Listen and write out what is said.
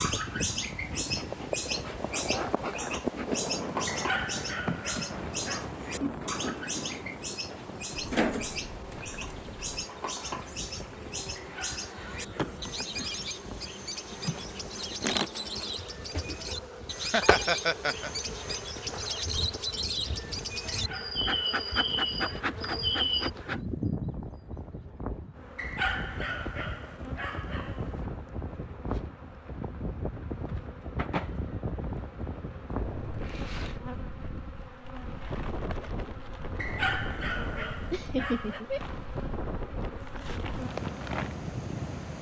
(no speech)